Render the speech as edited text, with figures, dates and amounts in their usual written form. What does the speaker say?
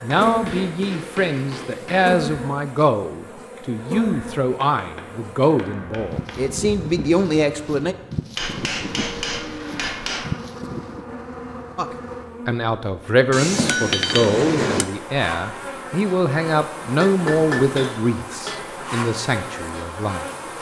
Now be ye friends, the heirs of my gold. To you throw I the golden ball. It seemed to be the only explanation. And out of reverence for the gold and the heir, he will hang up no more withered wreaths in the sanctuary of life.